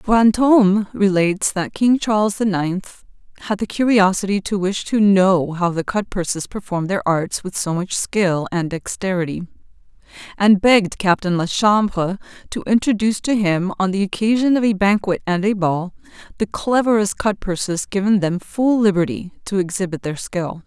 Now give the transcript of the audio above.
Brantôme relates that King Charles IX had the curiosity to wish to know how the cut-purses performed their arts with so much skill and dexterity, and begged Captain Lachambre to introduce to him, on the occasion of a banquet and a ball, the cleverest cut-purses, given them full liberty to exhibit their skill.